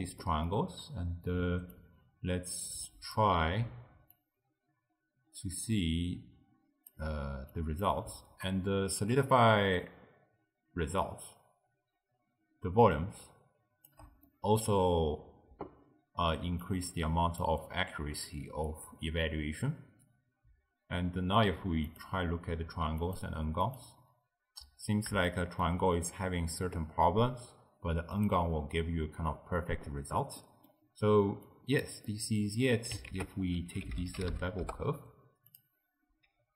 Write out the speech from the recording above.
these triangles, and let's try to see the results and solidify results. The volumes also increase the amount of accuracy of evaluation. And now if we try to look at the triangles and n-gons, seems like a triangle is having certain problems, but the n-gon will give you a kind of perfect result. So yes, this is it if we take this bevel curve.